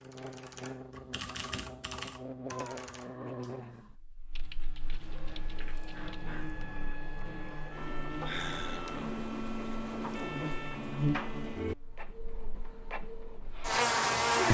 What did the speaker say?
(no speech)